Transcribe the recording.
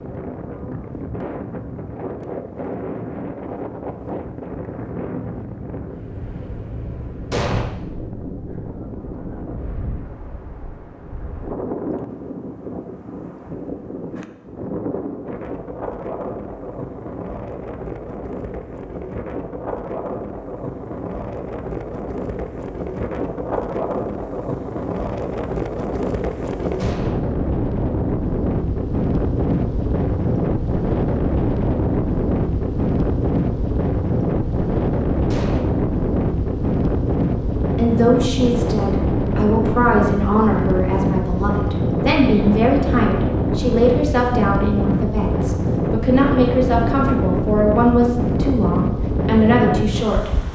And though she is dead, I will prize and honor her as my beloved." Then, being very tired, she laid herself down in one of the beds, but could not make herself comfortable, for one was too long and another too short.